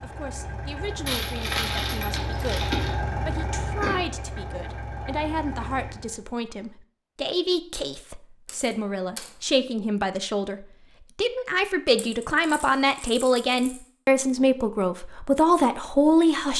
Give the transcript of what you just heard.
Of course, the original agreement was that he must be good, but he tried to be good, and I hadn't the heart to disappoint him. Davy Keith, said Marilla, shaking him by the shoulder, didn't I forbid you to climb up on that table again? Harrison's Maple Grove, with all that holy hush